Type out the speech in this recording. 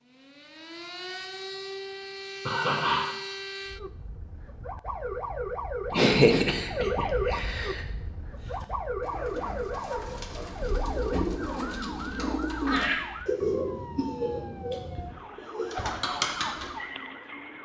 (no speech)